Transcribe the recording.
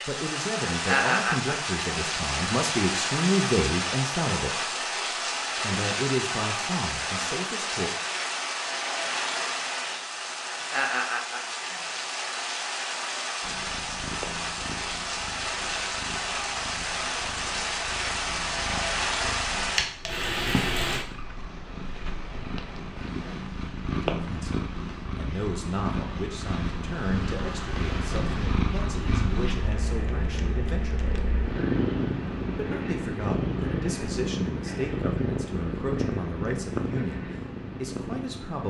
But it is evident that all conjectures of this kind must be extremely vague and fallible, and that it is by far the safest course. And knows not on which side to turn to extricate itself from the complexities in which it has so rashly adventured. But not be forgotten that a disposition in the state governments to encroach upon the rights of the Union is quite as probable